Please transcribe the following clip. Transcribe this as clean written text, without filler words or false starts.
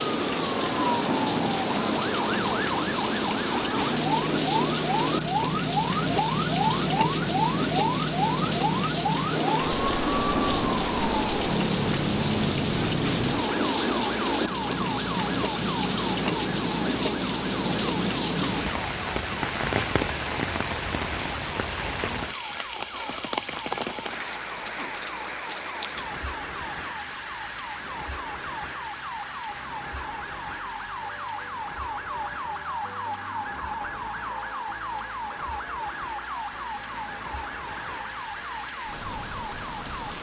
(no speech)